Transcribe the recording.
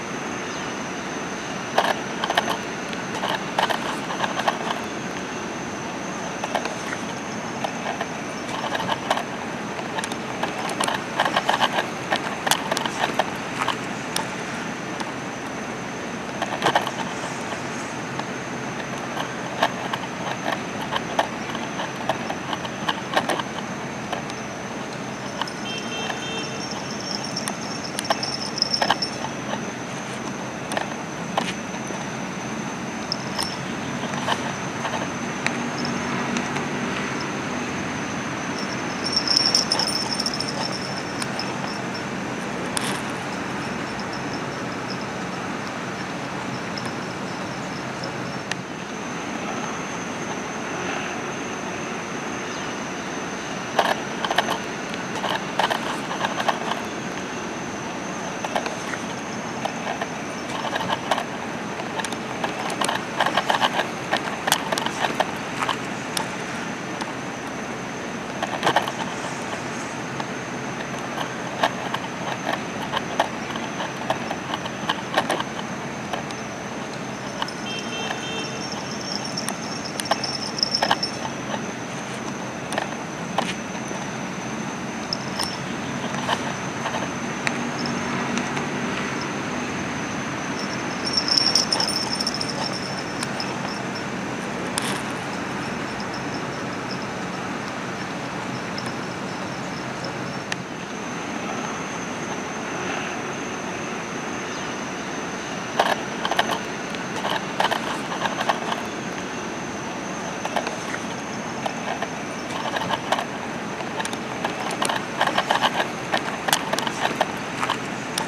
(no speech)